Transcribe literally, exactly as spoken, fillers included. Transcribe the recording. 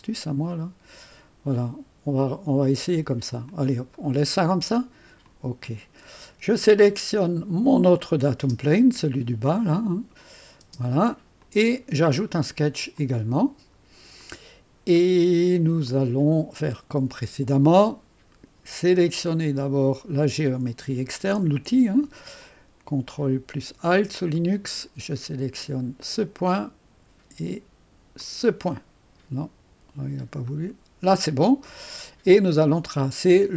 C'est à moi, là. Voilà, on va, on va essayer comme ça. Allez, hop, on laisse ça comme ça. OK. Je sélectionne mon autre datum plane, celui du bas, là. Hein. Voilà. Et j'ajoute un sketch également. Et nous allons faire comme précédemment. Sélectionner d'abord la géométrie externe, l'outil. Hein. contrôle plus Alt sous Linux. Je sélectionne ce point et ce point. Non, il n'a pas voulu. Là, c'est bon. Et nous allons tracer